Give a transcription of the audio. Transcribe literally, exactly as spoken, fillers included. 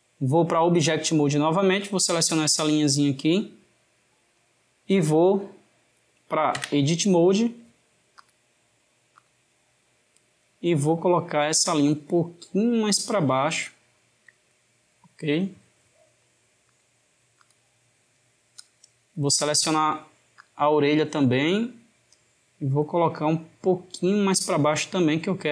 Vou para Object Mode novamente, vou selecionar essa linhazinha aqui e vou para Edit Mode e vou colocar essa linha um pouquinho mais para baixo, ok? Vou selecionar a orelha também e vou colocar um pouquinho mais para baixo também, que eu quero